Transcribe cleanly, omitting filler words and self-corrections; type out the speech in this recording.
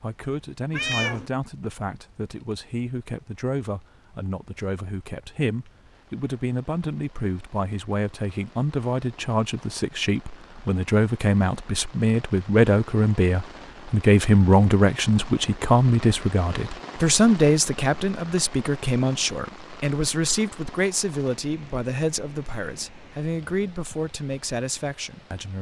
I could at any time have doubted the fact that it was he who kept the drover, and not the drover who kept him. It would have been abundantly proved by his way of taking undivided charge of the 6 sheep when the drover came out besmeared with red ochre and beer, and gave him wrong directions which he calmly disregarded. For some days the captain of the Speaker came on shore, and was received with great civility by the heads of the pirates, having agreed before to make satisfaction.